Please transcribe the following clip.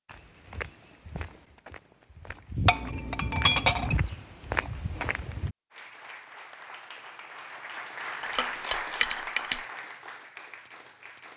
(no speech)